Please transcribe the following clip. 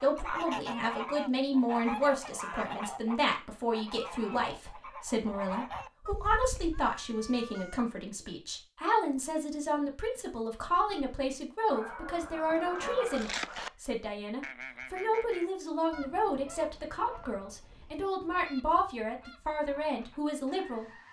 You'll probably have a good many more and worse disappointments than that before you get through life," said Marilla, who honestly thought she was making a comforting speech. "Alan says it is on the principle of calling a place a grove because there are no trees in it," said Diana, "for nobody lives along the road except the Copp girls and old Martin Bovyer at the farther end, who is a Liberal.